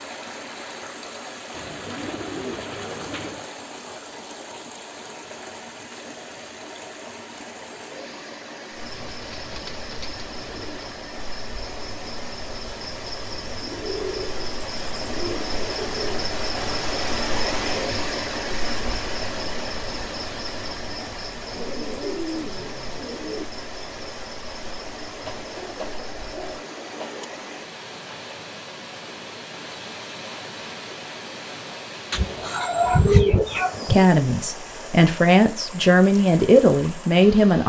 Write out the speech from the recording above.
Academies, and France, Germany, and Italy made him an